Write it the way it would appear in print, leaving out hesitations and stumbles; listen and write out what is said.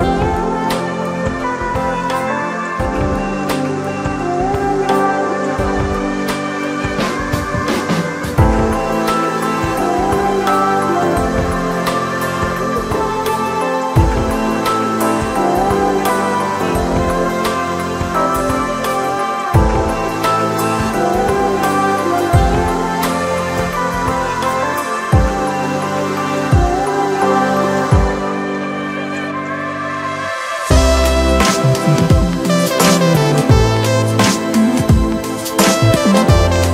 (no speech)